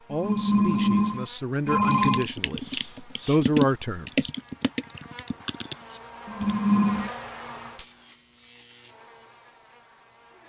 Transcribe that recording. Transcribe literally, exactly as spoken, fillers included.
All species must surrender unconditionally. Those are our terms.